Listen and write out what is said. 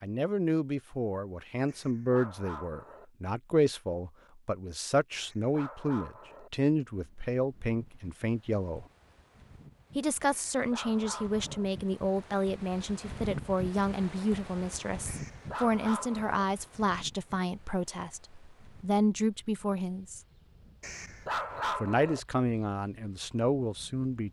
I never knew before what handsome birds they were, not graceful, but with such snowy plumage, tinged with pale pink and faint yellow. He discussed certain changes he wished to make in the old Elliott mansion to fit it for a young and beautiful mistress. For an instant her eyes flashed defiant protest, then drooped before his. For night is coming on, and the snow will soon be